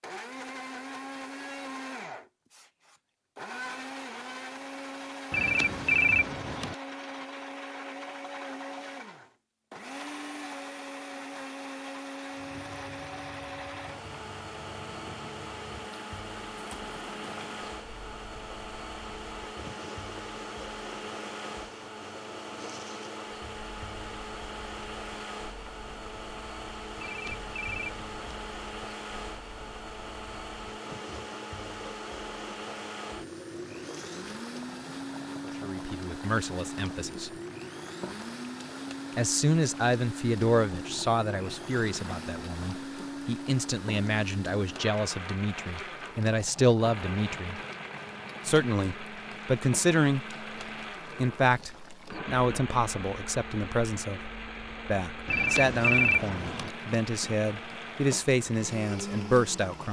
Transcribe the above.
Merciless emphasis. As soon as Ivan Fyodorovich saw that I was furious about that woman, he instantly imagined I was jealous of Dmitri, and that I still loved Dmitri. Certainly, but considering, in fact, now it's impossible except in the presence of, back, sat down in a corner, bent his head, hid his face in his hands, and burst out crying.